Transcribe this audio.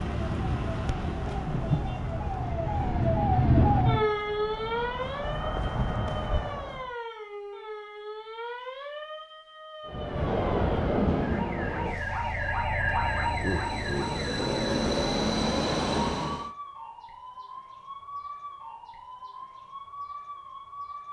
(no speech)